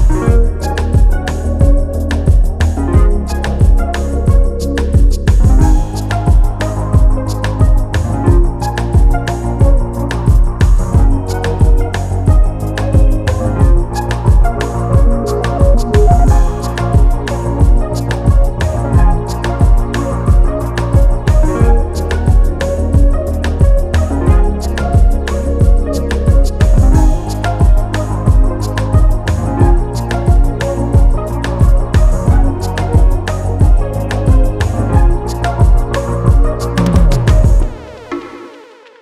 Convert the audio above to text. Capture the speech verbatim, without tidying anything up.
(no speech)